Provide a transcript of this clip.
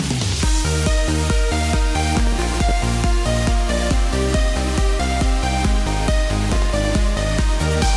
(no speech)